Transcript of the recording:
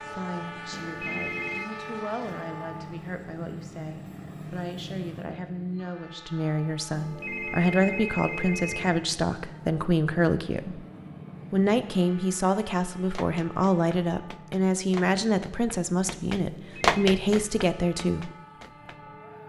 Fine, she replied. You know too well where I went to be hurt by what you say, but I assure you that I have no wish to marry your son. I had rather be called Princess Cabbage Stalk than Queen Curlicue. When night came, he saw the castle before him all lighted up, and as he imagined that the princess must be in it, he made haste to get there too.